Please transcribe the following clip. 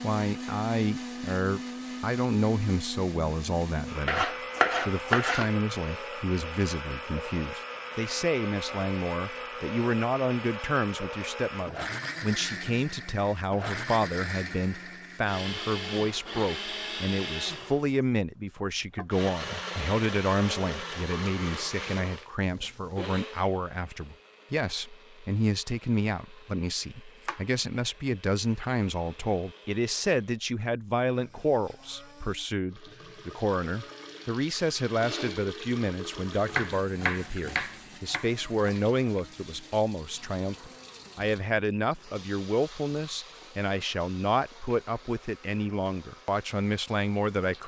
Why, I don't know him so well as all that, Letty. For the first time in his life, he was visibly confused. They say, Miss Langmore, that you were not on good terms with your stepmother. When she came to tell how her father had been found, her voice broke, and it was fully a minute before she could go on. I held it at arm's length, yet it made me sick, and I had cramps for over an hour afterward. Yes, and he has taken me out. Let me see. I guess it must be a dozen times all told. It is said that you had violent quarrels, pursued the coroner. The recess had lasted but a few minutes when Dr. Barton reappeared. His face wore a knowing look that was almost triumphant. I have had enough of your willfulness, and I shall not put up with it any longer. Watch on Miss Langmore that I